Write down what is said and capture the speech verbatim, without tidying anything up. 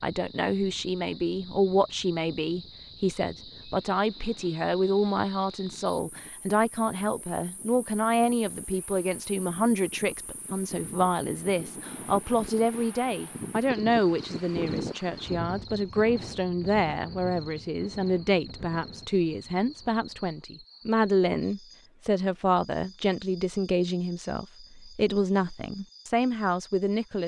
"I don't know who she may be, or what she may be," he said, "but I pity her with all my heart and soul, and I can't help her, nor can I any of the people against whom a hundred tricks, but none so vile as this, are plotted every day. I don't know which is the nearest churchyard, but a gravestone there, wherever it is, and a date, perhaps two years hence, perhaps twenty." "Madeline," said her father, gently disengaging himself, "it was nothing. Same house with a Nicholas